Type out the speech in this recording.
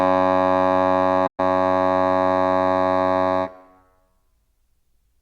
(no speech)